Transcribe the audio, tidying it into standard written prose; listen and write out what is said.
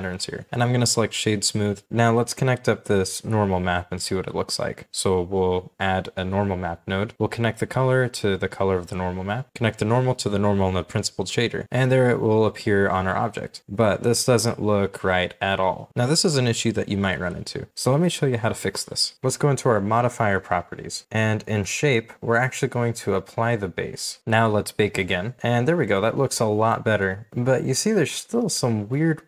patterns here. And I'm going to select shade smooth. Now let's connect up this normal map and see what it looks like. So we'll add a normal map node. We'll connect the color to the color of the normal map, connect the normal to the normal in the principled shader, and there it will appear on our object. But this doesn't look right at all. Now this is an issue that you might run into. So let me show you how to fix this. Let's go into our modifier properties, and in shape, we're actually going to apply the base. Now let's bake again. And there we go. That looks a lot better. But you see there's still some weird